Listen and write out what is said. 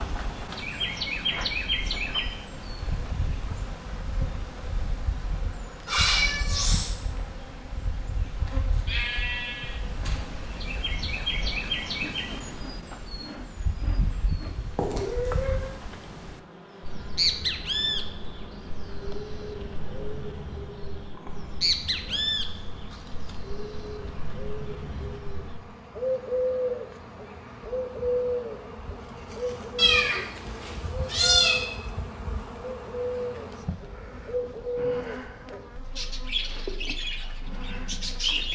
(no speech)